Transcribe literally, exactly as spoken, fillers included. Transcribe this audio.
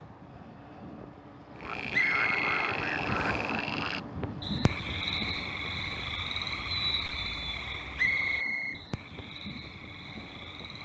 (no speech)